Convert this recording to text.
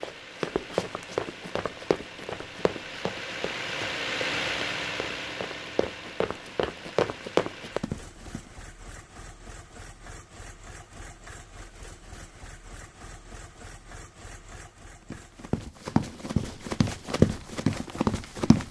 (no speech)